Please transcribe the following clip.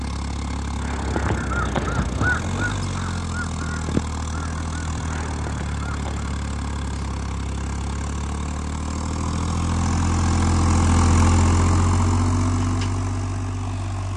(no speech)